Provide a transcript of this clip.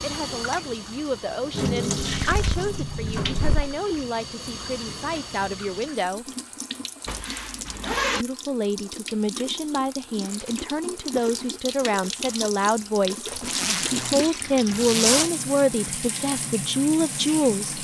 It has a lovely view of the ocean, and I chose it for you because I know you like to see pretty sights out of your window. The beautiful lady took the magician by the hand, and turning to those who stood around, said in a loud voice, "Behold him who alone is worthy to possess the Jewel of Jewels.